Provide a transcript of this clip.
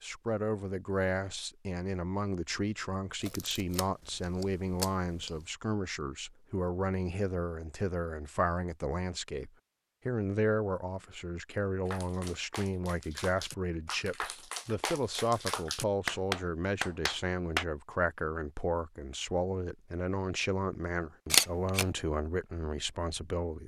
spread over the grass, and in among the tree trunks he could see knots and waving lines of skirmishers who were running hither and thither and firing at the landscape. Here and there were officers carried along on the stream like exasperated chips. The philosophical tall soldier measured a sandwich of cracker and pork and swallowed it in a nonchalant manner, alone to unwritten responsibilities.